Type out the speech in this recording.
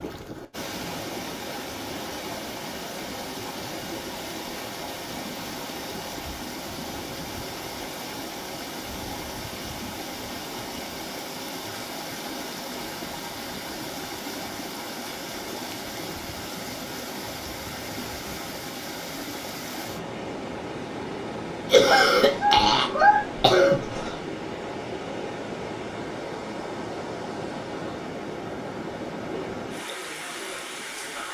(no speech)